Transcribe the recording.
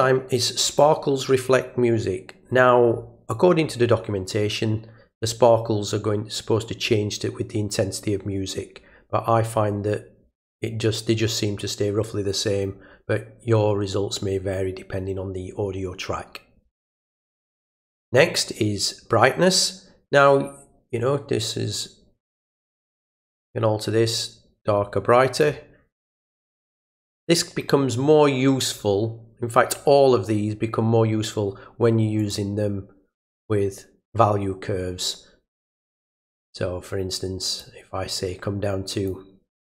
time is sparkles reflect music. Now, according to the documentation, the sparkles are supposed to change with the intensity of music, but I find that they just seem to stay roughly the same, but your results may vary depending on the audio track. Next is brightness. Now, you know, this is, you can alter this darker, brighter. This becomes more useful. In fact, all of these become more useful when you're using them with value curves. So for instance, if I say come down to